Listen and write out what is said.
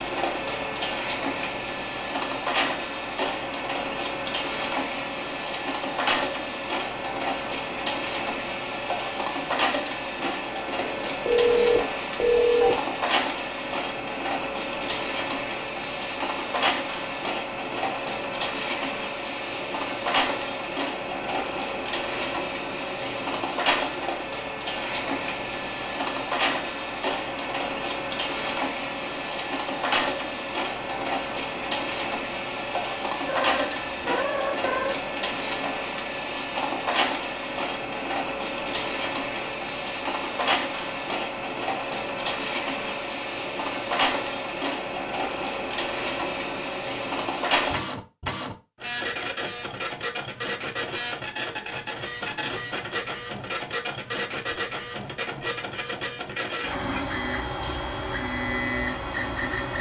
(no speech)